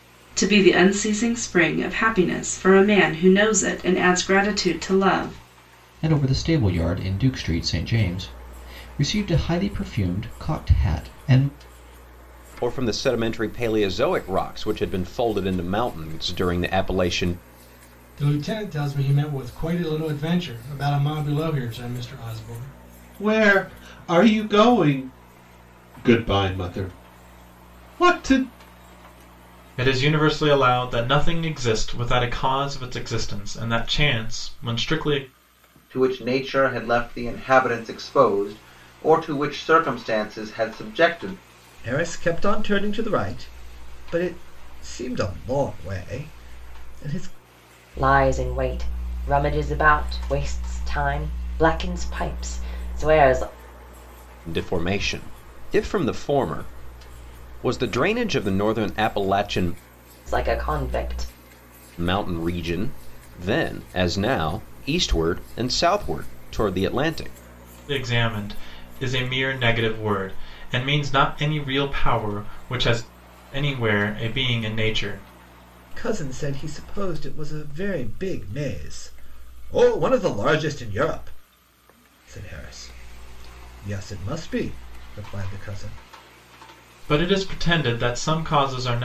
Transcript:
to be the unceasing spring of happiness for a man who knows it and adds gratitude to love. And over the stable yard in Duke Street, St. James, received a highly perfumed cocked hat and... Or from the sedimentary Paleozoic rocks which had been folded into mountains during the Appalachian. The lieutenant tells me he met with quite a little adventure about a mile below here, said Mr. Osborne. Where are you going? Goodbye, Mother. What to... It is universally allowed that nothing exists without a cause of its existence, and that chance, when strictly... to which nature had left the inhabitants exposed, or to which circumstances had subjected. Harris kept on turning to the right, but it seemed a long way, and his... Lies in wait, rummages about, wastes time, blackens pipes, swears... Deformation. If from the former, was the drainage of the northern Appalachian... It's like a convict. Mountain region, then, as now, eastward and southward toward the Atlantic. Examined is a mere negative word, and means not any real power which has anywhere a being in nature. Cousin said he supposed it was a very big maze. Oh, one of the largest in Europe, said Harris. Yes, it must be, replied the cousin. But it is pretended that some causes are